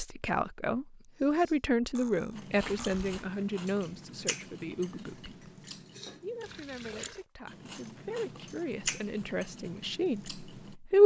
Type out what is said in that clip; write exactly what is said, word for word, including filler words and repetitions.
Calico, who had returned to the room after sending a hundred gnomes to search for the Ooga Booty. You must remember that Tik Tok is a very curious and interesting machine. It